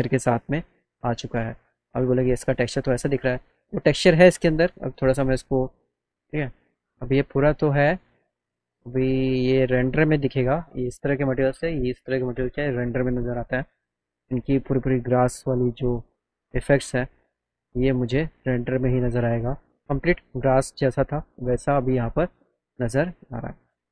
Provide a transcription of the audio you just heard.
के साथ में आ चुका है। अभी बोलेंगे इसका टेक्सचर तो ऐसा दिख रहा है, वो टेक्सचर है इसके अंदर। अब थोड़ा सा मैं इसको, ठीक है, अब ये पूरा तो है, अभी ये रेंडर में दिखेगा। ये इस तरह के मटेरियल से, ये इस तरह के मटेरियल क्या है रेंडर में नज़र आता है। इनकी पूरी ग्रास वाली जो इफ़ेक्ट्स है ये मुझे रेंडर में ही नज़र आएगा। कंप्लीट ग्रास जैसा था वैसा अभी यहाँ पर नज़र आ रहा है।